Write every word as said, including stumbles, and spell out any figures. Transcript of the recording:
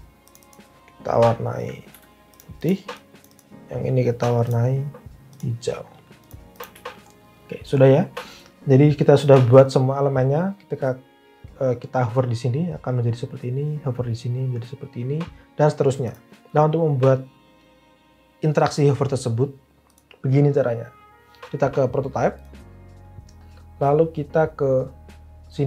kita warnai putih, yang ini kita warnai hijau. Oke, sudah ya. Jadi kita sudah buat semua elemennya. Ketika uh, kita hover di sini akan menjadi seperti ini, hover di sini menjadi seperti ini, dan seterusnya. Nah, untuk membuat interaksi hover tersebut, begini caranya. Kita ke prototype, lalu kita ke